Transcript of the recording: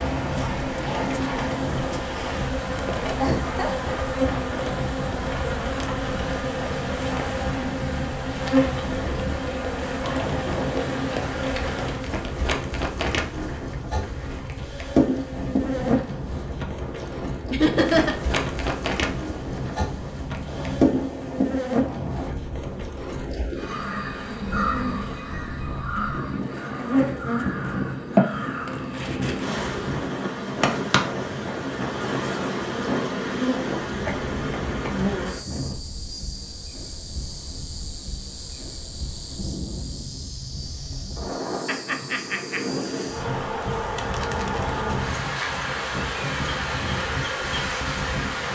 (no speech)